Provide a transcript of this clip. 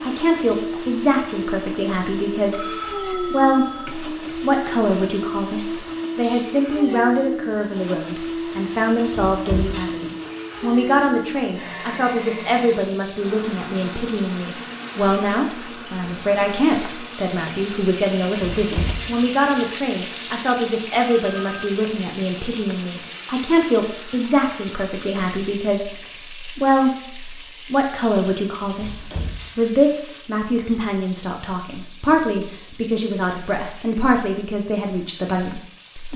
I can't feel exactly perfectly happy because, well, what color would you call this? They had simply rounded a curve in the road and found themselves in the avenue. When we got on the train, I felt as if everybody must be looking at me and pitying me. Well now, I'm afraid I can't, said Matthew, who was getting a little dizzy. When we got on the train, I felt as if everybody must be looking at me and pitying me. I can't feel exactly perfectly happy because, well, what color would you call this? With this, Matthew's companion stopped talking, partly because she was out of breath, and partly because they had reached the buggy.